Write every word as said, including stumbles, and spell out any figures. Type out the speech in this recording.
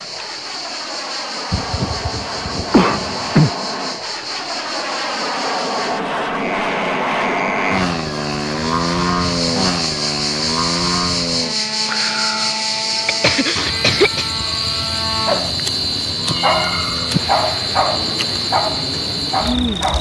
(no speech)